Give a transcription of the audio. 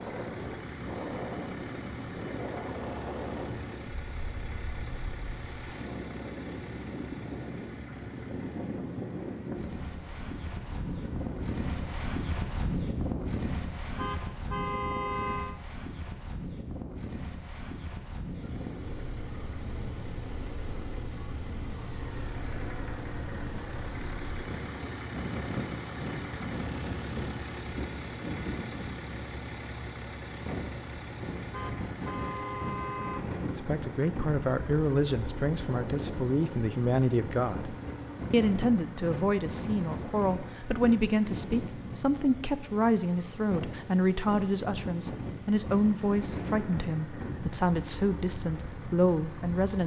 A great part of our irreligion springs from our disbelief in the humanity of God. He had intended to avoid a scene or quarrel, but when he began to speak, something kept rising in his throat and retarded his utterance, and his own voice frightened him. It sounded so distant, low, and resonant